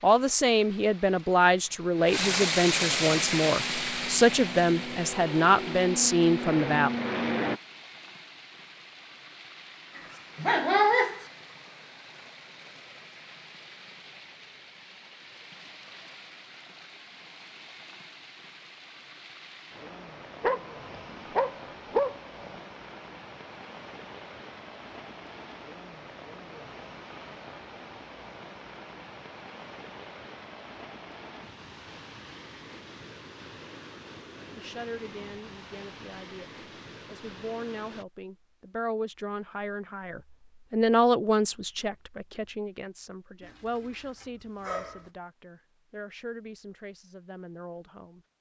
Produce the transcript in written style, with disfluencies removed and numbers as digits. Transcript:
All the same, he had been obliged to relate his adventures once more, such of them as had not been seen from the valley. He shuddered again and again at the idea. As with Bourne now helping, the barrel was drawn higher and higher, and then all at once was checked by catching against some projectile. "Well, we shall see tomorrow," said the doctor. "There are sure to be some traces of them in their old home."